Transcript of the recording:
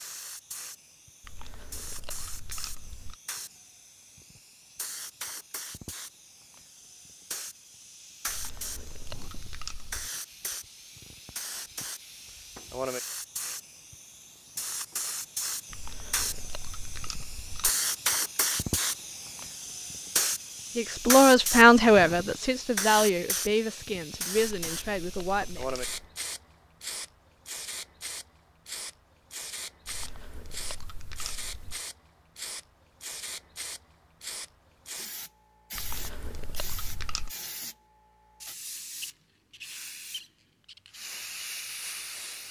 I want to make The explorers found, however, that since the value of beaver skins had risen in trade with the white men,